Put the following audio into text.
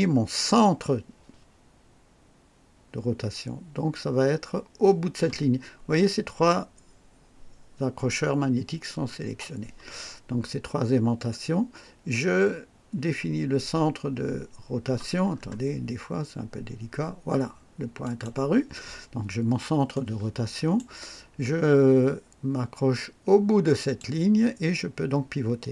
mon centre de rotation. Donc ça va être au bout de cette ligne. Vous voyez, ces 3 accrocheurs magnétiques sont sélectionnés. Donc ces 3 aimantations, je définis le centre de rotation. Attendez, des fois c'est un peu délicat. Voilà, le point est apparu. Donc j'ai mon centre de rotation. Je m'accroche au bout de cette ligne et je peux donc pivoter.